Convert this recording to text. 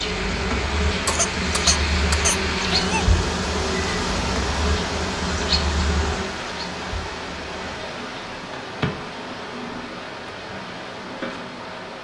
(no speech)